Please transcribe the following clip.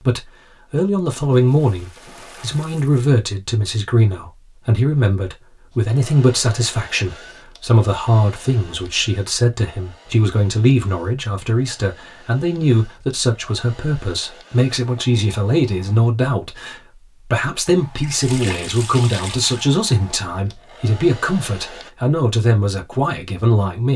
But early on the following morning, his mind reverted to Mrs. Greenow, and he remembered, with anything but satisfaction, some of the hard things which she had said to him. She was going to leave Norwich after Easter, and they knew that such was her purpose. Makes it much easier for ladies, no doubt. Perhaps them peaceable ways will come down to such as us in time. It'd be a comfort, I know, to them as are quiet given like me.